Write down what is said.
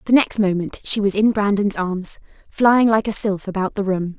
The next moment she was in Brandon's arms, flying like a sylph about the room.